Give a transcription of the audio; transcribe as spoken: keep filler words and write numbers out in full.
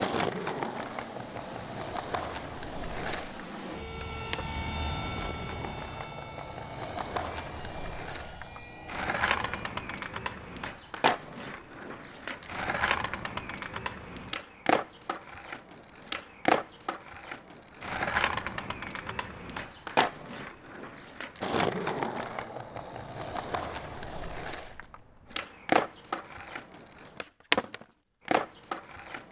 (no speech)